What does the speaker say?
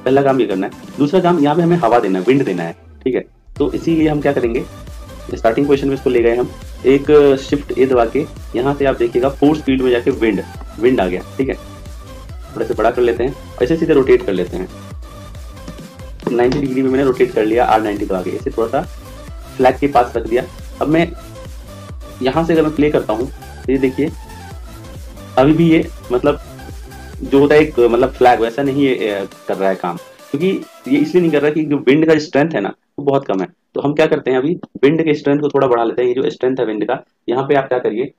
पहला काम ये करना है। दूसरा काम यहाँ पे हमें हवा देना है, विंड देना है, ठीक है। तो इसीलिए हम क्या करेंगे, स्टार्टिंग पोजीशन में इसको ले गए हम, एक शिफ्ट ए दबा के यहाँ से आप देखिएगा फोर्स स्पीड में जाके विंड आ गया, ठीक है। थोड़ा से बड़ा कर लेते हैं, ऐसे सीधे रोटेट कर लेते हैं। 90 डिग्री में मैंने रोटेट कर लिया R90 दबा के, इसे थोड़ा सा फ्लैग के पास रख दिया। अब मैं यहाँ से अगर मैं प्ले करता हूँ तो ये देखिए अभी भी ये मतलब जो होता है एक मतलब फ्लैग वैसा नहीं ये कर रहा है काम, क्योंकि ये इसलिए नहीं कर रहा कि जो विंड का स्ट्रेंथ है ना वो बहुत कम है। तो हम क्या करते हैं, अभी विंड के स्ट्रेंथ को थोड़ा बढ़ा लेते हैं। ये जो स्ट्रेंथ है विंड का, यहाँ पे आप क्या करिए,